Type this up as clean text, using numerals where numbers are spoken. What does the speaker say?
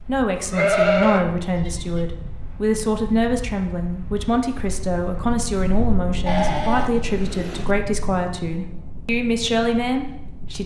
"No, Excellency, no," returned the steward, with a sort of nervous trembling, which Monte Cristo, a connoisseur in all emotions, rightly attributed to great disquietude. "You, Miss Shirley, ma'am?" she